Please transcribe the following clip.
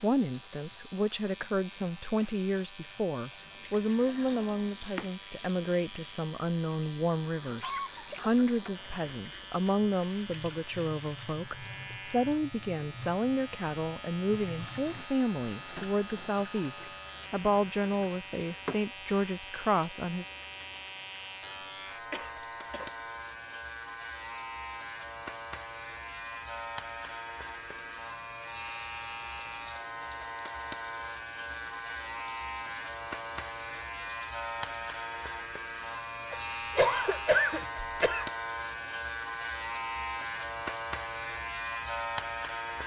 One instance, which had occurred some 20 years before, was a movement among the peasants to emigrate to some unknown warm rivers. Hundreds of peasants, among them the Bogucharovo folk, suddenly began selling their cattle and moving in whole families toward the southeast. A bald general with a St. George's cross on his